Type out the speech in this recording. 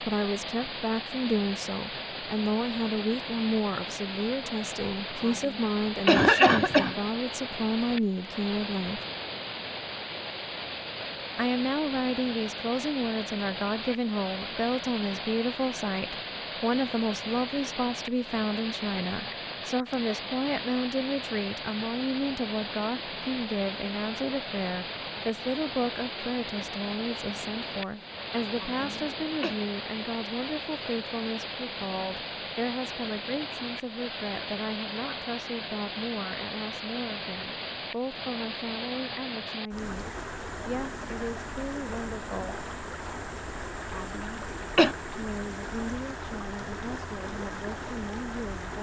but I was kept back from doing so, and though I had a week or more of severe testing, peace of mind and the assurance that God would supply my need came at length. I am now writing these closing words in our God-given home, built on this beautiful site, one of the most lovely spots to be found in China. So from this quiet mountain retreat, a monument of what God can give in answer to prayer, this little book of prayer testimonies is sent forth. As the past has been reviewed and God's wonderful faithfulness recalled, there has come a great sense of regret that I have not trusted God more and asked more of Him, both for my family and the Chinese. Yes, it is truly wonderful. Abby, India, China, and elsewhere have worked for many years.